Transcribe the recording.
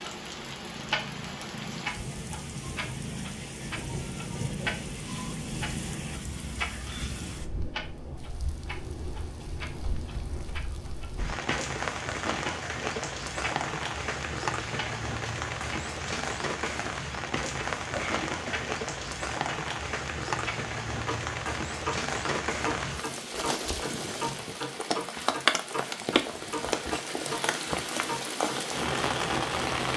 (no speech)